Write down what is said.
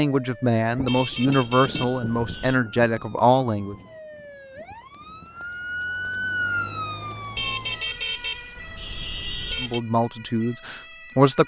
language of man, the most universal and most energetic of all languages. Multitudes, was the